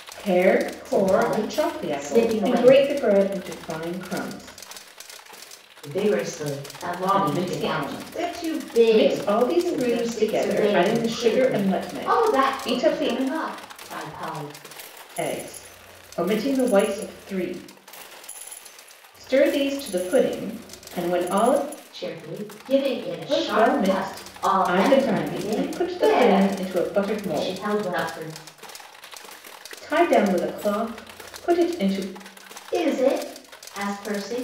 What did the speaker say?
Pare, core, and chop the apple, and grate the bread into fine crumbs. Vigorously. Mix the almonds. They're too big. Mix all these ingredients together, adding the sugar and nutmeg. Oh, that. Beat up the eggs, omitting the whites of 3. Stir these to the pudding, and when all cheerfully, giving it a sharp mixed, add the brandy and put the pudding into a buttered mold. Tie down with a cloth, put it into... Is it? asked Percy.